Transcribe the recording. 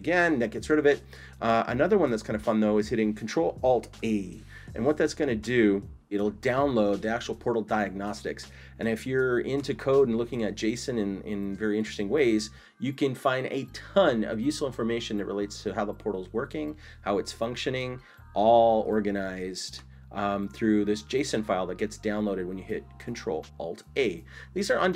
Again, that gets rid of it. Another one that's kind of fun though is hitting Control-Alt-A. And what that's going to do, it'll download the actual Portal diagnostics. And if you're into code and looking at JSON in very interesting ways, you can find a ton of useful information that relates to how the portal's working, how it's functioning, all organized through this JSON file that gets downloaded when you hit Control-Alt-A. These are